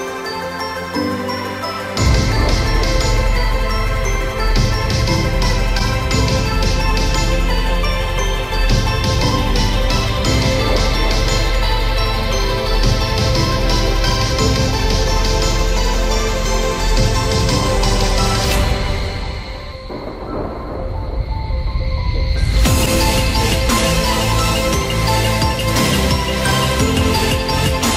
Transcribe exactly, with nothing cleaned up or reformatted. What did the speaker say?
(no speech)